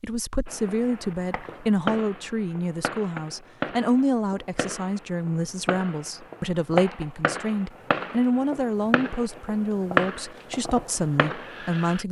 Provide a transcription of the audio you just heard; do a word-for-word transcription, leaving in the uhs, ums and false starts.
It was put severely to bed in a hollow tree near the schoolhouse, and only allowed exercise during Melissa's rambles, which had of late been constrained, and in one of their long postprandial walks she stopped suddenly, and mounting